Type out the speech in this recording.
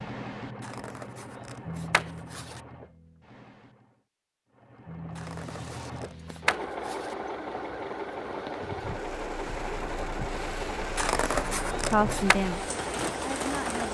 Charleston Dance.